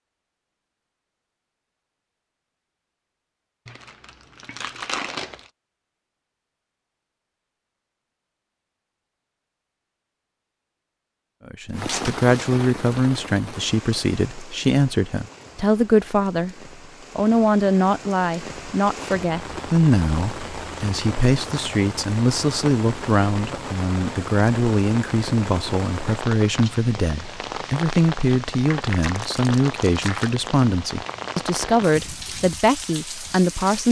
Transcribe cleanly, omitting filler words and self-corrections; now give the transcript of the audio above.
But gradually recovering strength as she proceeded, she answered him. Tell the good father, Onawandah not lie, not forget. And now, as he paced the streets and listlessly looked round on the gradually increasing bustle and preparation for the day, everything appeared to yield to him some new occasion for despondency. It was discovered that Becky and the parson's